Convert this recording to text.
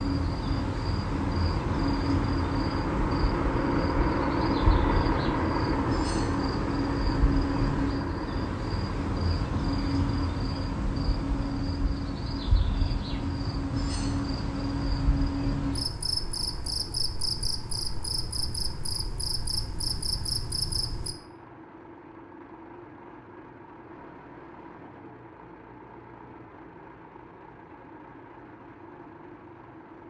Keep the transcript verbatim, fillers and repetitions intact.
(no speech)